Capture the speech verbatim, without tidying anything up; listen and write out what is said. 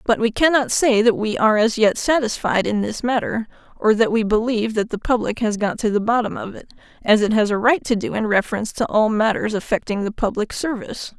But we cannot say that we are as yet satisfied in this matter, or that we believe that the public has got to the bottom of it, as it has a right to do in reference to all matters affecting the public service.